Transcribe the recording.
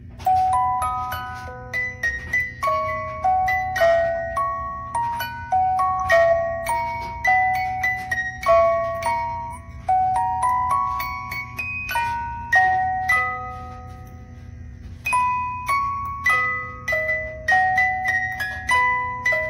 (no speech)